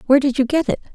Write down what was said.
Where did you get it?